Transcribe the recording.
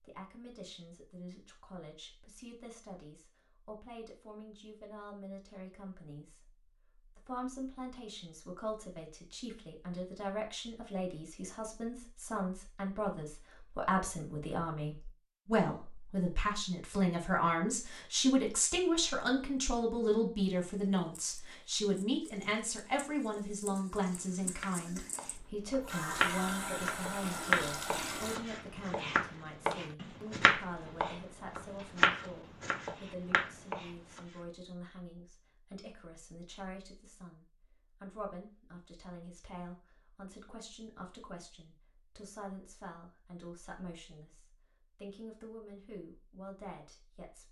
The academicians at the Little College pursued their studies or played at forming juvenile military companies. The farms and plantations were cultivated chiefly under the direction of ladies whose husbands, sons, and brothers were absent with the army. Well, with a passionate fling of her arms, she would extinguish her uncontrollable little beater for the nonce. She would meet and answer every one of his long glances in kind. He took him to one that was behind the door, holding up the candle that he might see, into the parlour where they had sat so often before, with the loops and wreaths embroidered on the hangings, and Icarus in the chariot of the sun. And Robin, after telling his tale, answered question after question, till silence fell, and all sat motionless, thinking of the woman who, while dead, yet